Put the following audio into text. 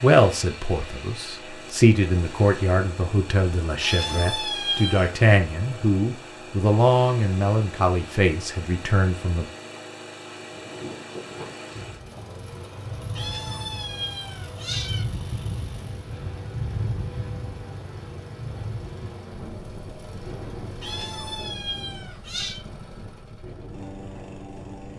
"Well," said Porthos, seated in the courtyard of the Hôtel de la Chevrette, to D'Artagnan, who, with a long and melancholy face, had returned from the